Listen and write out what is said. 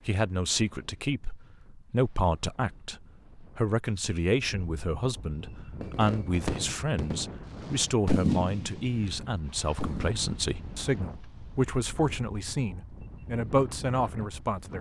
He had no secret to keep, no part to act. Her reconciliation with her husband, and with his friends, restored her mind to ease and self-complacency. Signal, which was fortunately seen, and a boat sent off in response thereto.